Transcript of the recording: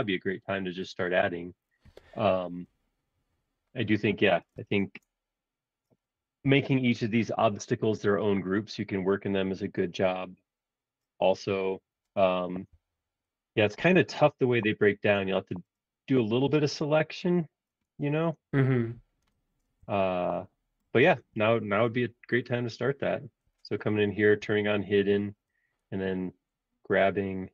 be a great time to just start adding. I do think, I think making each of these obstacles their own groups, you can work in them, is a good job. Also, it's kind of tough the way they break down. You'll have to do a little bit of selection, you know? Mm-hmm. But yeah, now would be a great time to start that. So coming in here, turning on hidden, and then grabbing